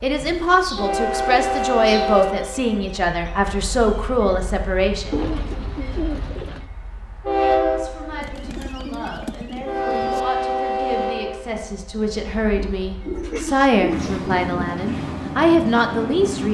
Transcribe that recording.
It is impossible to express the joy of both at seeing each other after so cruel a separation. It was for my paternal love, and therefore you ought to forgive the excesses to which it hurried me. Sire, replied Aladdin, I have not the least reason